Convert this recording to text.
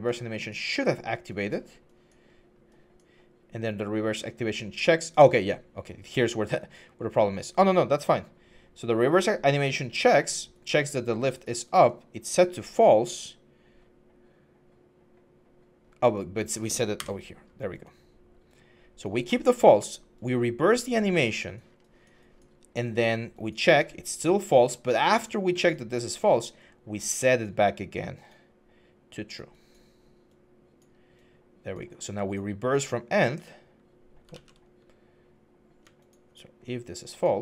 reverse animation should have activated. And then the reverse activation checks. Okay, yeah. Okay, here's where the problem is. Oh, no, that's fine. So the reverse animation checks that the lift is up. It's set to false. Oh, but we set it over here. There we go. So we keep the false. We reverse the animation. And then we check. It's still false. But after we check that this is false, we set it back again to true. There we go. So now we reverse from end. So if this is false.